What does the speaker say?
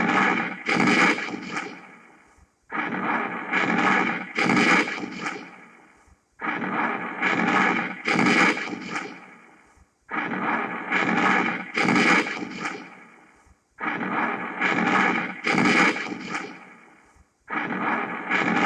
(no speech)